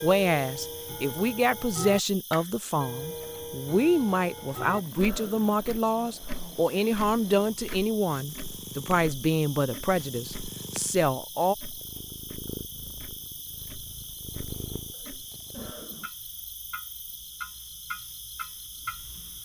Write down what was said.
Whereas, if we got possession of the farm, we might, without breach of the market laws or any harm done to anyone, the price being but a prejudice, sell all.